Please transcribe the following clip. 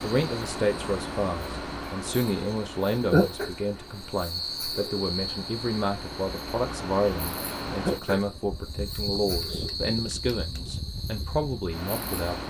The rent in the States rose fast, and soon the English landowners began to complain that they were met in every market by the products of Ireland, and to clamour for protecting laws and misgivings, and probably not without